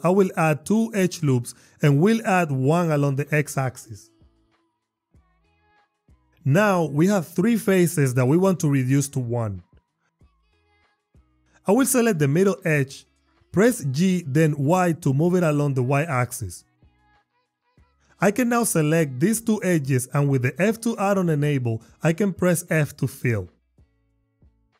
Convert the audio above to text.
I will add 2 edge loops and will add 1 along the x-axis. Now we have 3 faces that we want to reduce to 1. I will select the middle edge, press G then Y to move it along the y-axis. I can now select these 2 edges, and with the F2 add-on enabled, I can press F to fill.